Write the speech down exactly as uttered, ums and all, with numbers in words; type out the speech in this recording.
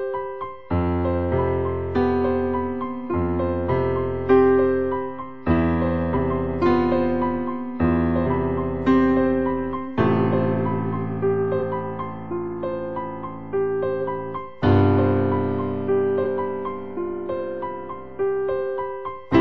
(no speech)